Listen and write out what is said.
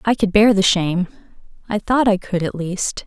I could bear the shame. I thought I could at least.